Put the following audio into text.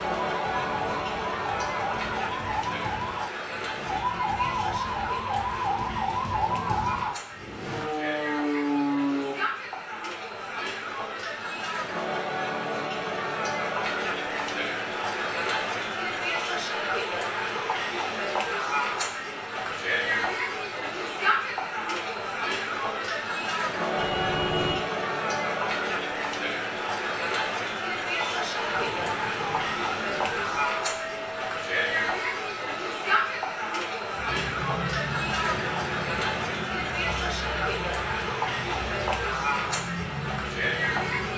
(no speech)